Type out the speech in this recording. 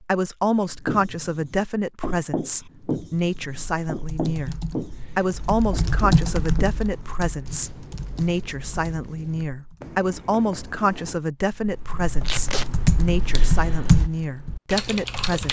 I was almost conscious of a definite presence, nature silently near. I was almost conscious of a definite presence, nature silently near. I was almost conscious of a definite presence, nature silently near. Definite presence.